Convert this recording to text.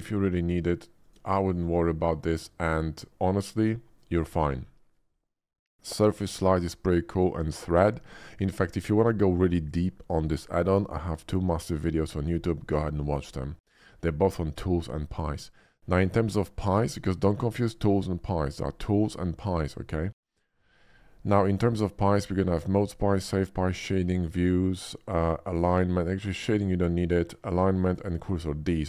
if you really need it, I wouldn't worry about this, and honestly, you're fine. Surface Slide is pretty cool, and Thread. In fact, if you want to go really deep on this add-on, I have 2 massive videos on YouTube. Go ahead and watch them. They're both on tools and pies. Now, in terms of pies, because don't confuse tools and pies. There are tools and pies, okay? Now, in terms of pies, we're going to have Mode Pies, Save Pies, Shading, Views, Alignment. Actually, shading, you don't need it. Alignment and Cursor D.